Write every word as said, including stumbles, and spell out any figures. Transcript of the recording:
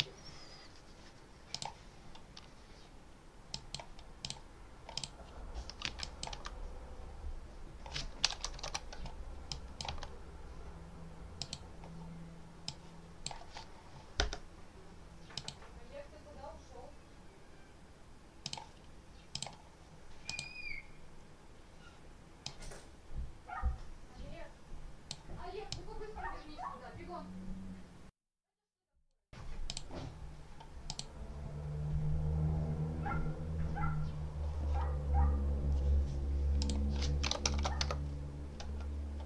(no speech)